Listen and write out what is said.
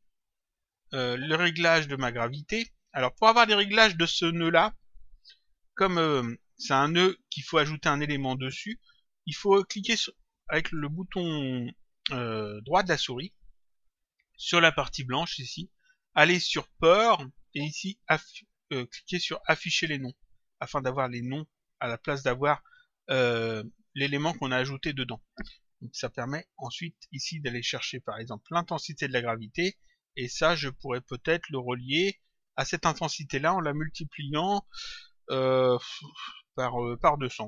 le réglage de ma gravité. Alors pour avoir des réglages de ce nœud là, comme c'est un nœud qu'il faut ajouter un élément dessus, il faut cliquer avec le bouton droit de la souris sur la partie blanche ici, aller sur port et ici cliquer sur afficher les noms afin d'avoir les noms à la place d'avoir l'élément qu'on a ajouté dedans. Donc ça permet ensuite ici d'aller chercher par exemple l'intensité de la gravité, et ça je pourrais peut-être le relier à cette intensité là en la multipliant par 200.